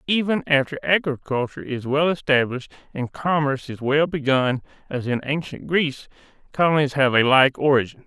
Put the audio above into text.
Even after agriculture is well established and commerce is well begun, as in ancient Greece, colonies have a like origin.